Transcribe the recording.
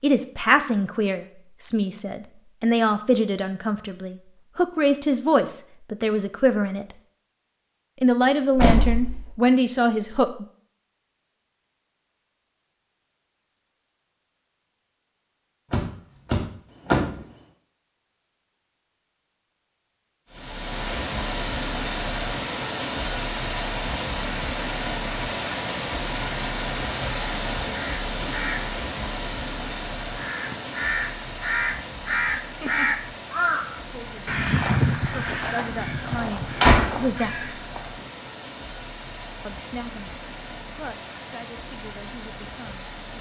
It is passing queer, Smee said, and they all fidgeted uncomfortably. Hook raised his voice, but there was a quiver in it. In the light of the lantern, Wendy saw his hook What was that? Bug snapping. But I just figured that he would be fine.